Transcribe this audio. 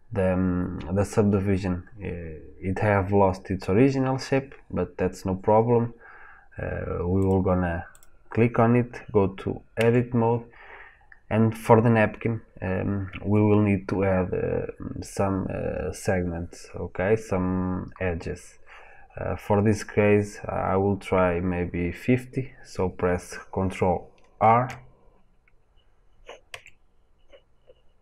the subdivision, it have lost its original shape, but that's no problem. We will gonna click on it, go to edit mode, and for the napkin we will need to add some segments, okay, some edges. For this case I will try maybe 50, so press Ctrl R.